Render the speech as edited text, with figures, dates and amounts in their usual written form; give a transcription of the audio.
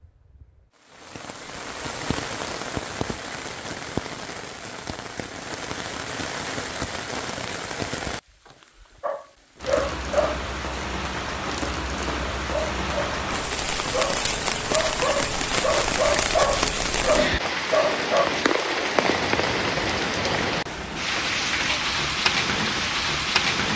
(no speech)